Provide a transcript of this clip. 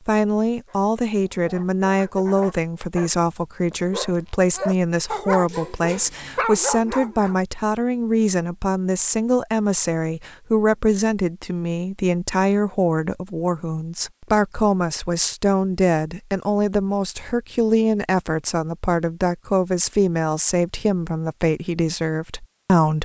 Finally, all the hatred and maniacal loathing for these awful creatures who had placed me in this horrible place was centered by my tottering reason upon this single emissary who represented to me the entire horde of war-hounds. Barcomas was stone dead, and only the most Herculean efforts on the part of Darkova's females saved him from the fate he deserved. Hound.